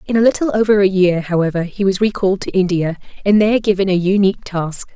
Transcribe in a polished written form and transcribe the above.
In a little over a year, however, he was recalled to India and there given a unique task.